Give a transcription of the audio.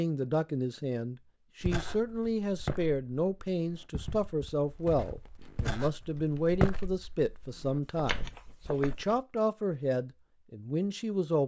the duck in his hand, "she certainly has spared no pains to stuff herself well, and must have been waiting for the spit for some time." So he chopped off her head, and when she was opened